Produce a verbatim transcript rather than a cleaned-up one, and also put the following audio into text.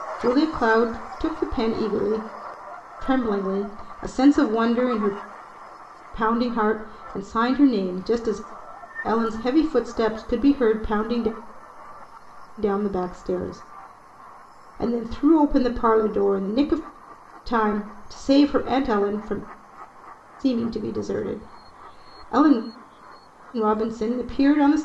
Julia Cloud took the pen eagerly, tremblingly, a sense of wonder in her pounding heart, and signed her name just as Ellen's heavy footsteps could be heard pounding down the back stairs, and then threw open the parlor door in the nick of time to save her Aunt Ellen from seeming to be deserted. Ellen Robinson appeared on the